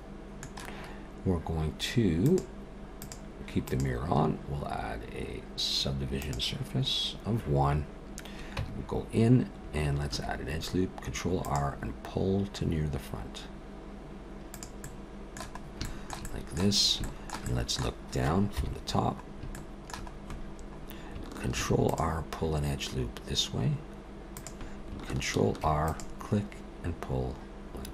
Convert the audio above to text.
We're going to keep the mirror on. We'll add a subdivision surface of 1. We'll go in and let's add an edge loop, Control R, and pull to near the front. Like this. And let's look down from the top. Control R, pull an edge loop this way. Control R, click and pull